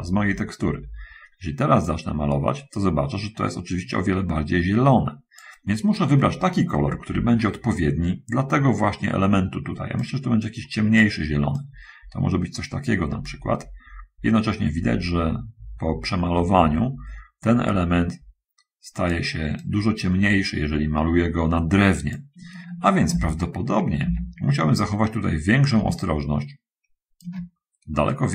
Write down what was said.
z mojej tekstury. Jeśli teraz zacznę malować, to zobaczę, że to jest oczywiście o wiele bardziej zielone. Więc muszę wybrać taki kolor, który będzie odpowiedni dla tego właśnie elementu tutaj. Ja myślę, że to będzie jakiś ciemniejszy zielony. To może być coś takiego na przykład. Jednocześnie widać, że po przemalowaniu ten element staje się dużo ciemniejszy, jeżeli maluję go na drewnie. A więc prawdopodobnie musiałbym zachować tutaj większą ostrożność. Daleko